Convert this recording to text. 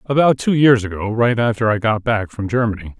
About 2 years ago, right after I got back from Germany,